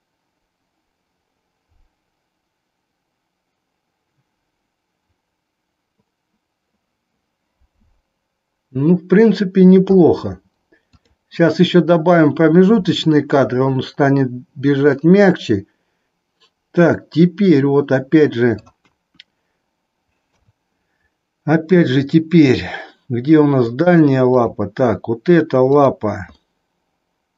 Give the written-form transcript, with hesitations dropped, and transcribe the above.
Ну, в принципе, неплохо. Сейчас еще добавим промежуточные кадры, он станет бежать мягче. Так, теперь вот опять же, теперь, где у нас дальняя лапа? Так, вот эта лапа.